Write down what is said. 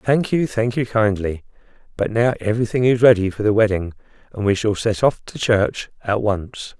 Thank you kindly. But now everything is ready for the wedding, and we shall set off to church at once."